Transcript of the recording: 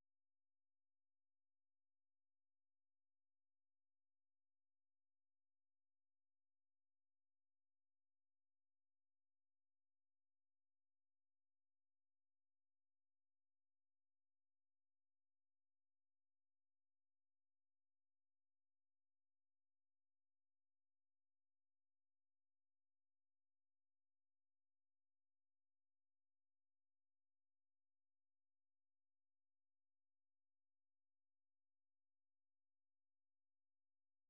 (no speech)